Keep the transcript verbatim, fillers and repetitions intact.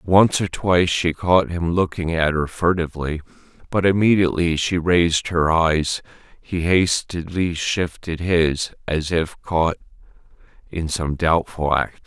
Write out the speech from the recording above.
Once or twice she caught him looking at her furtively, but immediately she raised her eyes. He hastily shifted his, as if caught in some doubtful act.